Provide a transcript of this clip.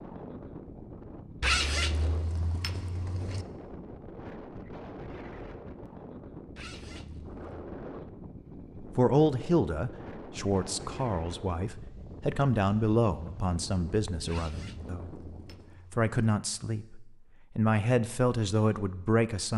For old Hilda, Schwartz Carl's wife, had come down below upon some business or other, though, for I could not sleep, and my head felt as though it would break asunder.